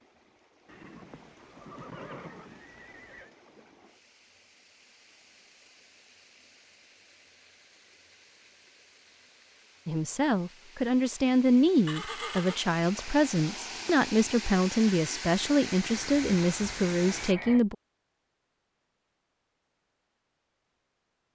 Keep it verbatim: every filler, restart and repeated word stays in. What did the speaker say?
Himself could understand the need of a child's presence. Would not Mister Pendleton be especially interested in Missus Carew's taking the boy?